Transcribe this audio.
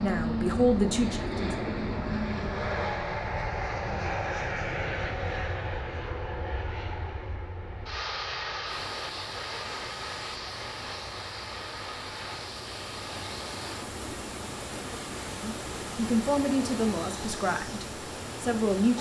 Now, behold the two chieftains. In conformity to the laws prescribed, several new